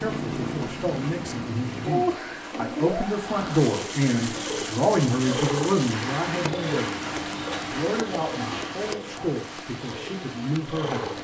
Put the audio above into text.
Careful before starting mixing. I opened the front door and, drawing her into the room where I had been waiting, blurted out my whole story before she could remove her hat.